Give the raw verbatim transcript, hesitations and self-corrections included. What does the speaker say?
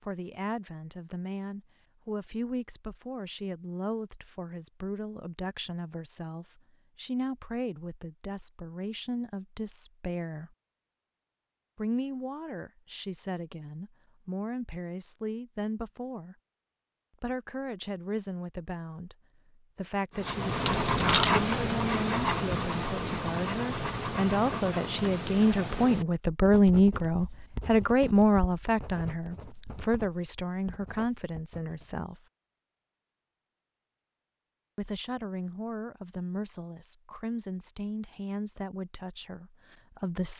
for the advent of the man who a few weeks before she had loathed for his brutal abduction of herself, she now prayed with the desperation of despair. "Bring me water," she said again, more imperiously than before. But her courage had risen with a bound. The fact that she was stronger than the man who had been put to guard her, and also that she had gained her point with the burly Negro, had a great moral effect on her, further restoring her confidence in herself. With a shuddering horror of the merciless, crimson-stained hands that would touch her, of the